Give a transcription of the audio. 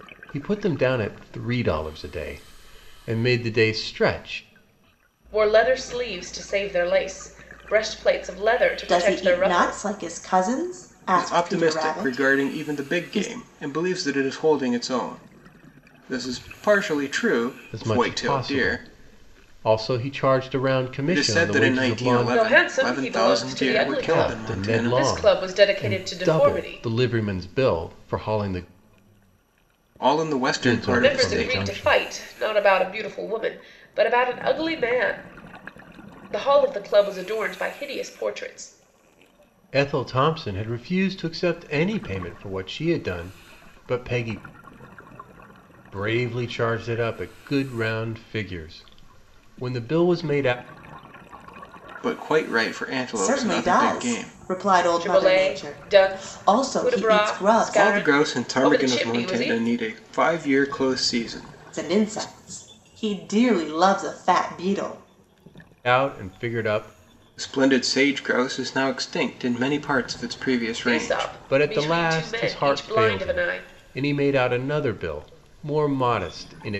He put them down at $3 a day, and made the days stretch. Wore leather sleeves to save their lace, breastplates of leather to protect their ruffles. Does he eat nuts like his cousins? He's optimistic regarding even the big game, and believes that it is holding its own. This is partially true of white-tailed deer. Also, he charged around commission on the wages of lawn. Though handsome, 11,000 deer were killed in Montana. This club was dedicated to deformity. Double the liveryman's bill for hauling the... All in the western part of the state. Members agreed to fight, not about a beautiful woman, but about an ugly man. The hall of the club was adorned by hideous portraits. Ethel Thompson had refused to accept any payment for what she had done, but Peggy bravely charged it up at good round figures. When the bill was made out... But quite right for antelopes. Certainly does, big game. Replied Old Mother Nature. Also, he eats grubs. All the grouse in ptarmigan of Montana need a 5-year close season. And insects. He dearly loves a fat beetle. Out and figured up. The splendid sage grouse is now extinct in many parts of its previous range. But at the last, his heart failed him, and he made out another bill, more modest in its